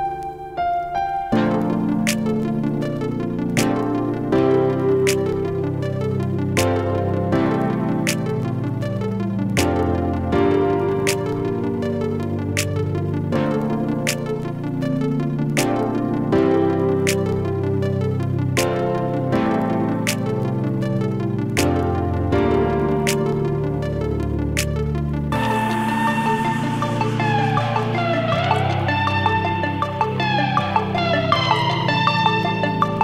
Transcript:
(no speech)